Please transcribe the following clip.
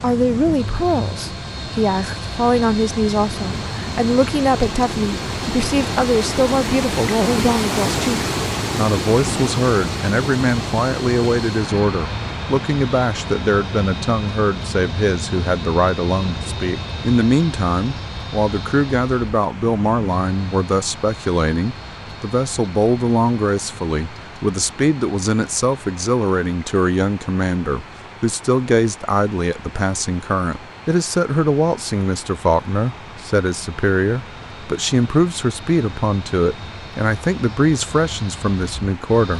"Are they really pearls?" he asked, falling on his knees also, and looking up at Tuffney, he perceived others still more beautiful rolling down the girl's cheek. Not a voice was heard, and every man quietly awaited his order, looking abashed that there had been a tongue heard save his who had the right alone to speak. In the meantime, while the crew gathered about Bill Marline were thus speculating, the vessel bowled along gracefully, with a speed that was in itself exhilarating to her young commander, who still gazed idly at the passing current. "It has set her to waltzing, Mr. Faulkner," said his superior, "but she improves her speed upon to it, and I think the breeze freshens from this new quarter."